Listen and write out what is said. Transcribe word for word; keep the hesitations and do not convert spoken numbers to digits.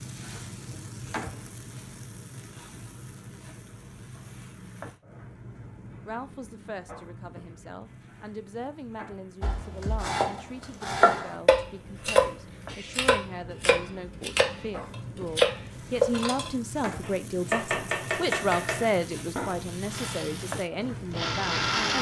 Ralph was the first to recover himself, and observing Madeleine's looks of alarm, entreated the poor girl to be composed, assuring her that there was no cause for fear. Yet he loved himself a great deal better, which Ralph said it was quite unnecessary to say anything more about.